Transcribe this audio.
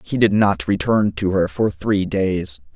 He did not return to her for 3 days.